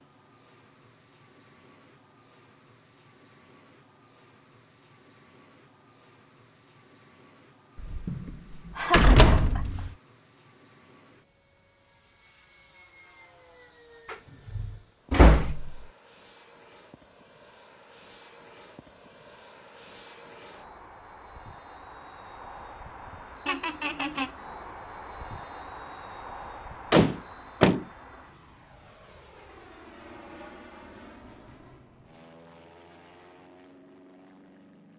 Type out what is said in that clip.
(no speech)